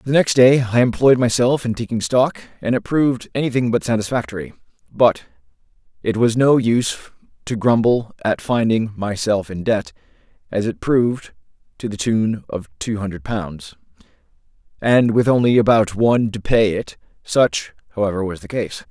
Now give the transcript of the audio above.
The next day, I employed myself in taking stock, and it proved anything but satisfactory. But it was no use to grumble at finding myself in debt, as it proved to the tune of £200. And with only about one to pay it, such, however, was the case.